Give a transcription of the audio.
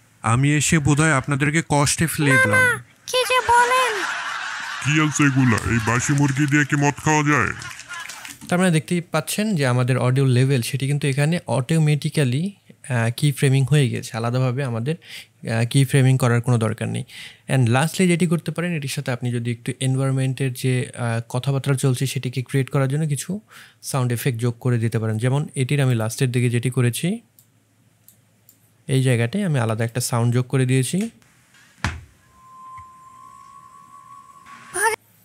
আমি এসে বোধহয় আপনাদেরকে কষ্টে ফেলে দিলাম। কি যে বলেন? কি আছে এগুলা? এই বাসি মুরগি দিয়ে কি মদ খাওয়া যায়? তার মানে দেখতেই পাচ্ছেন যে আমাদের অডিও লেভেল সেটি কিন্তু এখানে অটোমেটিক্যালি কি ফ্রেমিং হয়ে গেছে, আলাদাভাবে আমাদের কি ফ্রেমিং করার কোনো দরকার নেই। অ্যান্ড লাস্টলি যেটি করতে পারেন, এটির সাথে আপনি যদি একটু এনভায়রনমেন্টের যে কথাবার্তা চলছে সেটিকে ক্রিয়েট করার জন্য কিছু সাউন্ড এফেক্ট যোগ করে দিতে পারেন। যেমন এটির আমি লাস্টের দিকে যেটি করেছি, এই জায়গাটায় আমি আলাদা একটা সাউন্ড যোগ করে দিয়েছি।